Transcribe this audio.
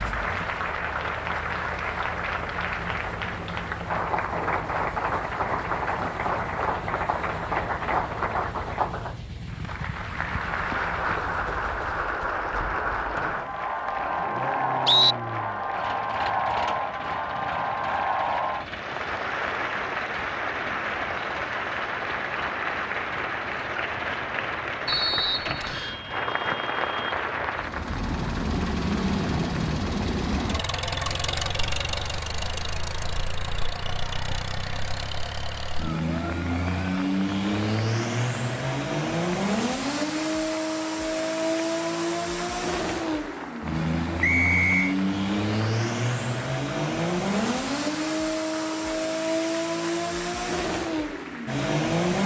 (no speech)